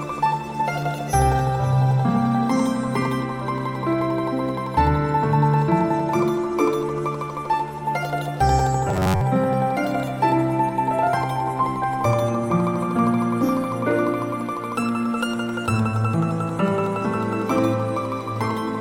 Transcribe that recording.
(no speech)